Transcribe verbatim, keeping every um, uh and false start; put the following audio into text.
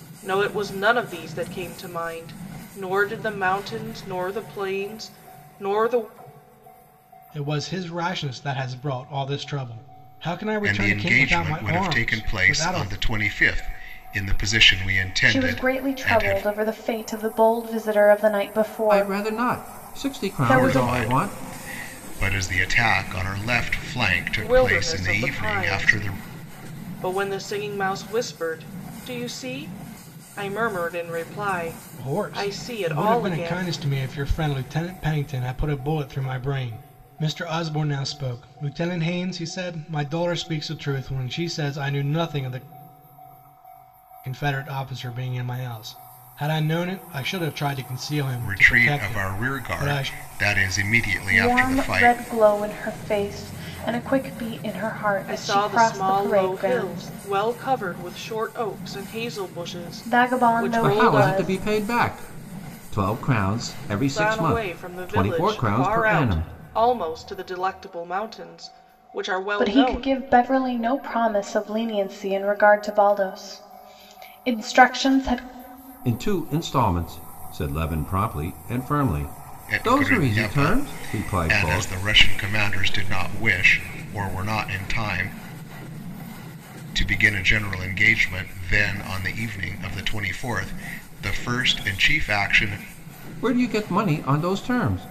No, it was none of these that came to mind, nor did the mountains, nor the plains, nor the... It was his rashness that has brought all this trouble. How can I return to King without my arms? And the engagement would have taken place on the twenty-fifth, in the position we intended. She was greatly troubled over the fate of the bold visitor of the night before. I'd rather not. Sixty crowns is all I want. But as the attack on our left flank took place in the evening after the... But when the Singing Mouse whispered, "Do you see?" I murmured in reply, "A horse. I see it all again." It would have been a kindness to me if your friend Lieutenant Pennington had put a bullet through my brain. Mister Osborne now spoke. "Lieutenant Haines," he said, "my daughter speaks the truth when she says I knew nothing of the Confederate officer being in my house. Had I known it, I should have tried to conceal him. Retreat to of our rear guard, that is, immediately after the fight." Warm red glow in her face, and a quick beat in her heart as she crossed the parade grounds, well covered with short oaks and hazel bushes. Vagabond though he was, how was it to be paid back? Twelve crowns every six months, twenty-four crowns per annum, almost to the Delectable Mountains, which are well known. But he could give Beverly no promise of leniency in regard to Baldos. Instructions had... "In two installments," said Levin promptly and firmly. "Those are easy terms," replied Paul. And as the Russian commanders did not wish, or were not in time, to begin a general engagement then on the evening of the twenty-fourth, the first and chief action... "Where do you get money on those terms?"